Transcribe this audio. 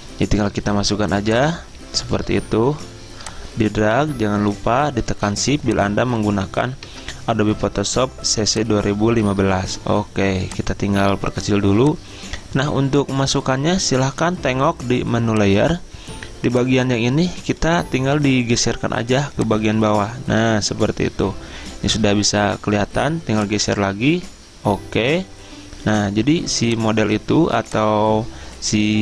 Ini tinggal kita masukkan aja seperti itu. Di drag, jangan lupa ditekan shift bila Anda menggunakan Adobe Photoshop CC 2015. Oke, kita tinggal perkecil dulu. Nah, untuk memasukkannya silahkan tengok di menu layer. Di bagian yang ini kita tinggal digeserkan aja ke bagian bawah. Nah, seperti itu. Ini sudah bisa kelihatan, tinggal geser lagi. Oke. Nah, jadi si model itu atau si